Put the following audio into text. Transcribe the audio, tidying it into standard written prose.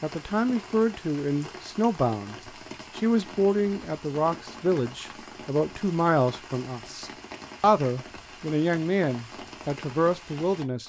at the time referred to in Snowbound. She was boarding at the Rocks village, about 2 miles from us. Father, when a young man, had traversed the wilderness